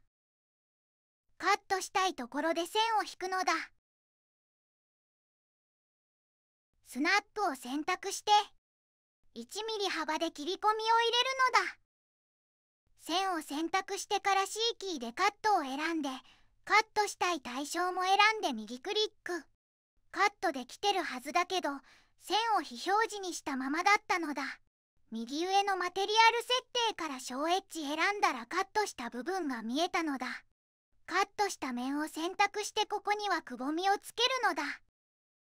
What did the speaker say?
カットしたいところで線を引くのだ。スナップを選択して1ミリ幅で切り込みを入れるのだ。線を選択してから C キーでカットを選んで、カットしたい対象も選んで右クリック。カットできてるはずだけど、線を非表示にしたままだったのだ。右上のマテリアル設定から小エッジ選んだらカットした部分が見えたのだ。カットした面を選択してここにはくぼみをつけるのだ。